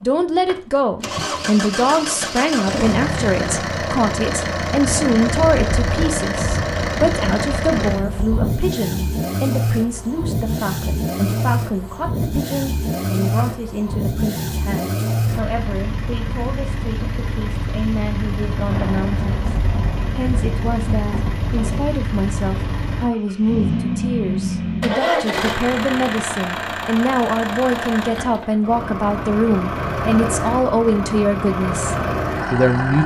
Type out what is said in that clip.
Don't let it go!" And the dog sprang up and after it, caught it, and soon tore it to pieces. But out of the boar flew a pigeon, and the prince loosed the falcon, and the falcon caught the pigeon and brought it into the prince's hand. However, they told the state of the case to a man who lived on the mountains. Hence it was that, in spite of myself, I was moved to tears. The doctor prepared the medicine, and now our boy can get up and walk about the room, and it's all owing to your goodness.